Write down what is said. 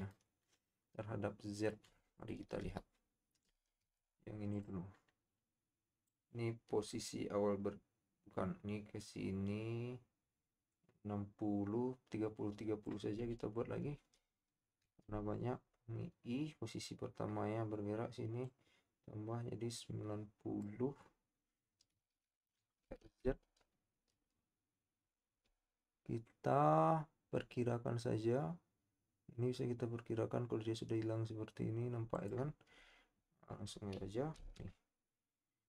terhadap Z. Mari kita lihat yang ini dulu. Ini posisi awal bukan, ini ke sini 60 30 saja kita buat lagi karena banyak. Ini I, posisi pertamanya bergerak sini, tambah jadi 90 Z. Kita perkirakan saja, ini bisa kita perkirakan kalau dia sudah hilang seperti ini, nampak itu kan, langsung aja nih.